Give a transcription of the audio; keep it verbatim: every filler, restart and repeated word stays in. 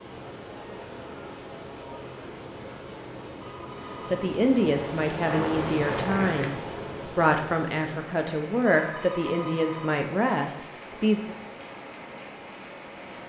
that the Indians might have an easier time. Brought from Africa to work that the Indians might rest, these